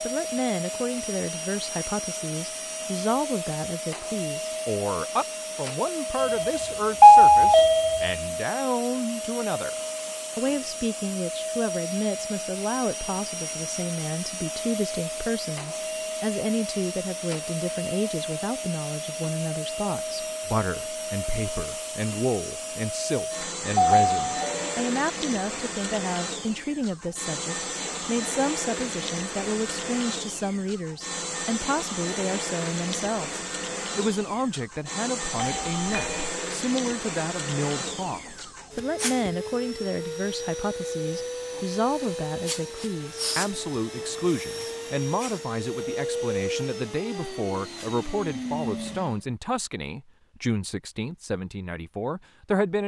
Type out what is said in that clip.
But let men, according to their diverse hypotheses, resolve of that as they please. Or up from one part of this earth's surface and down to another. A way of speaking which whoever admits must allow it possible for the same man to be two distinct persons, as any two that have lived in different ages without the knowledge of one another's thoughts. Butter and paper and wool and silk and resin. I am apt enough to think I have, in treating of this subject, made some suppositions that will look strange to some readers, and possibly they are so in themselves. It was an object that had upon it a neck, similar to that of milled cloth. But let men, according to their diverse hypotheses, resolve of that as they please. Absolute exclusion, and modifies it with the explanation that the day before a reported fall of stones in Tuscany, June 16, 1794, there had been